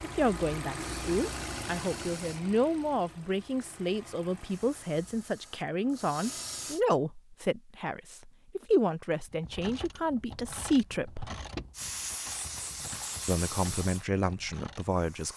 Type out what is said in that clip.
If you're going back to school, I hope you'll hear no more of breaking slates over people's heads and such carryings on. No, said Harris. If you want rest and change, you can't beat a sea trip. On a complimentary luncheon at the Voyagers'